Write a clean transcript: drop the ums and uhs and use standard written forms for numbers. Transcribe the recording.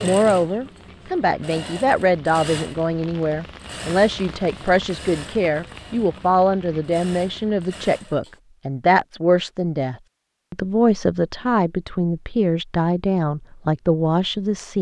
Moreover, come back, Binky. That red dog isn't going anywhere. Unless you take precious good care, you will fall under the damnation of the checkbook, and that's worse than death." The voice of the tide between the piers died down like the wash of the sea.